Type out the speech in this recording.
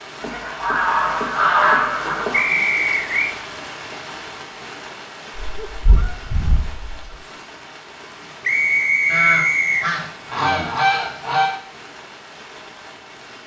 (no speech)